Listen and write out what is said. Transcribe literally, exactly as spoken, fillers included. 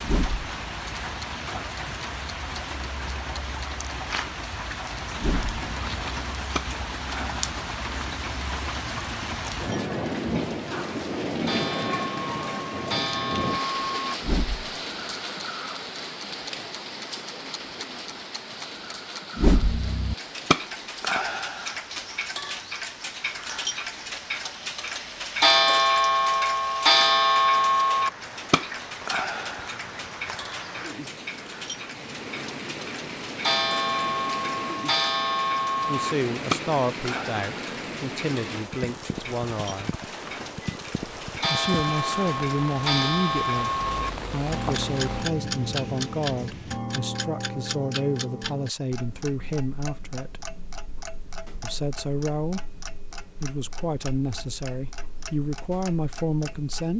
And soon a star peeped out and timidly blinked its one eye. Monsieur myself was in my hand immediately. My adversary placed himself on guard and struck his sword over the palisade and threw him after it. "I've said so, Raoul. It was quite unnecessary. You require my formal consent?"